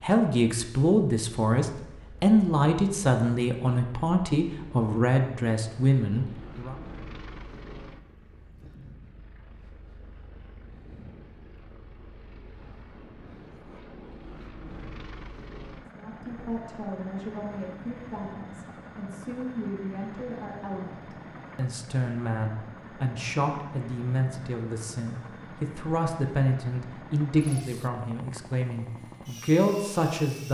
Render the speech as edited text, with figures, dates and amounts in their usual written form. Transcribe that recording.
Helgi explored this forest and lighted suddenly on a party of red-dressed women. And soon we re-entered our element. And stern man, and shocked at the immensity of the sin, he thrust the penitent indignantly from him, exclaiming, "Guilt such as